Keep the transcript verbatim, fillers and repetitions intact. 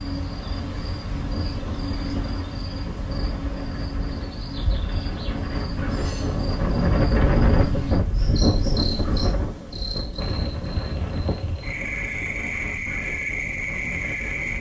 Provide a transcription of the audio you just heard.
(no speech)